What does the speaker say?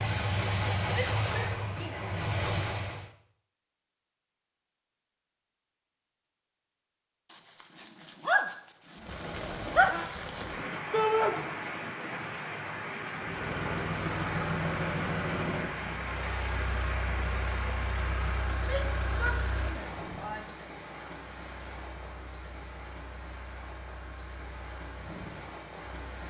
(no speech)